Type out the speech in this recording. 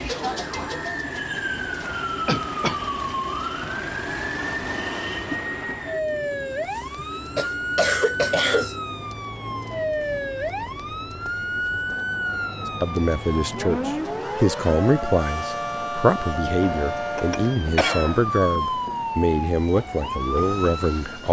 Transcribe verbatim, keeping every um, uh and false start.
Of the Methodist Church. His calm replies, proper behavior, and even his somber garb made him look like a little reverend.